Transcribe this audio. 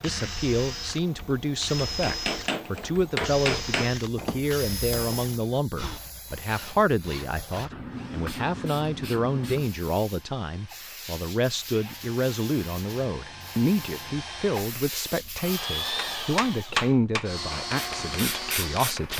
This appeal seemed to produce some effect, for two of the fellows began to look here and there among the lumber, but half-heartedly, I thought, and with half an eye to their own danger all the time, while the rest stood irresolute on the road. Immediately filled with spectators, who either came thither by accident, curiosity,